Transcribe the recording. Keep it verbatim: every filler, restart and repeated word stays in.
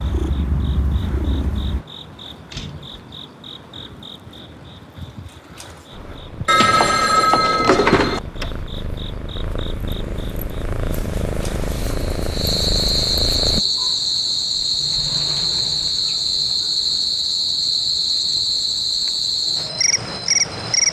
(no speech)